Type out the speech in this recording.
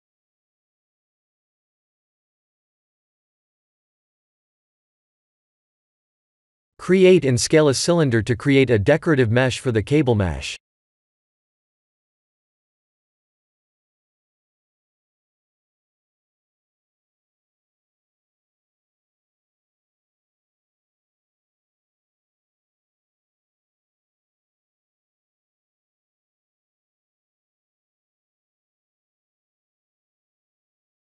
Create and scale a cylinder to create a decorative mesh for the cable mesh.